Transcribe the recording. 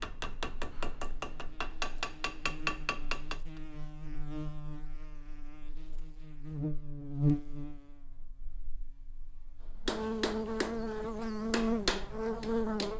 (no speech)